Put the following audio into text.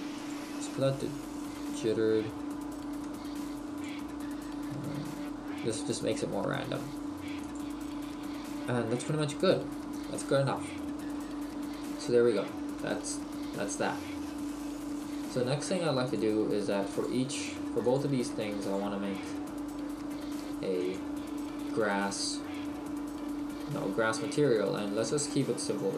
Let's put out the jittered. This just makes it more random. And that's pretty much good. That's good enough. So there we go. That's that. So the next thing I'd like to do is that for both of these things, I want to make a grass material, and let's just keep it simple.